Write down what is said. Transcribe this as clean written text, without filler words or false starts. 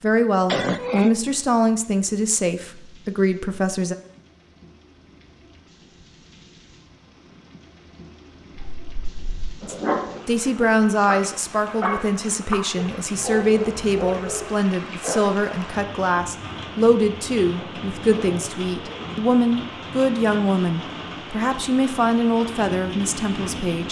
Very well. Mr. Stallings thinks it is safe, agreed Professor Z. Stacy Brown's eyes sparkled with anticipation as he surveyed the table resplendent with silver and cut glass, loaded, too, with good things to eat. Woman, good young woman, perhaps you may find an old feather of Miss Temple's page.